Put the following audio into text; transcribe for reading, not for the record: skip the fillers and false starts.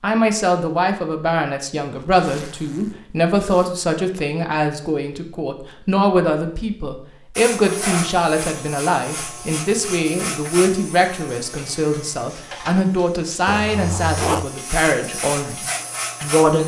I myself, the wife of a baronet's younger brother, too, never thought of such a thing as going to court, nor with other people. If good Queen Charlotte had been alive, in this way the worthy rectoress consoled herself, and her daughter sighed and sat over the carriage, all broadened